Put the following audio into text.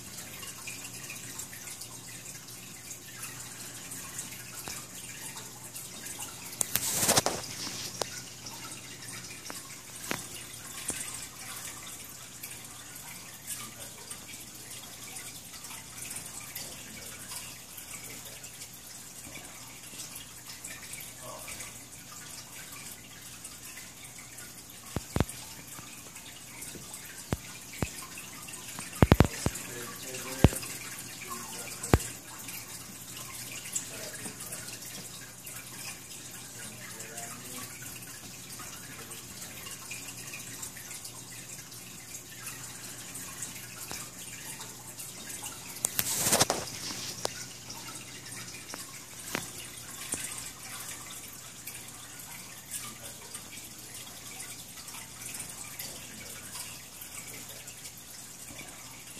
(no speech)